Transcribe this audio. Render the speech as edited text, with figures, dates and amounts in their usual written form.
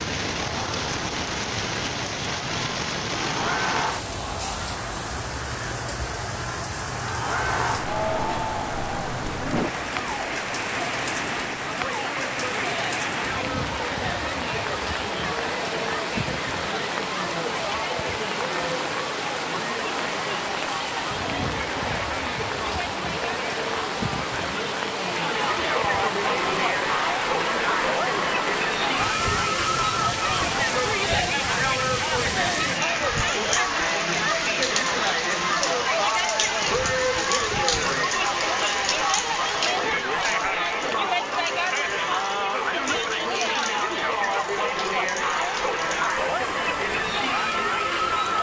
(no speech)